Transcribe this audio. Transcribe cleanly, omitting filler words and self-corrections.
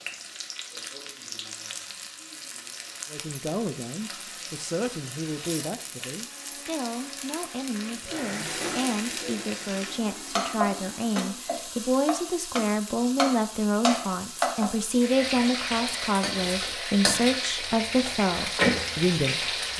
Letting go again. For certain he will do that for thee. Still, no enemy appeared, and, eager for a chance to try their aim, the boys of the square boldly left their own haunts and proceeded down the cross causeway in search of the foe. Winden,